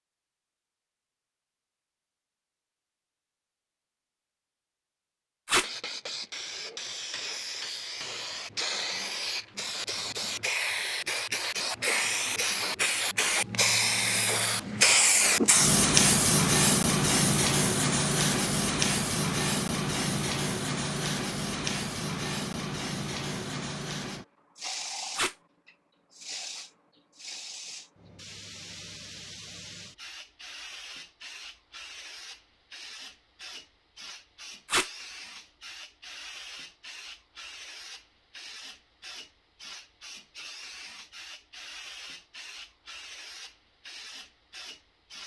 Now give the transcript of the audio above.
(no speech)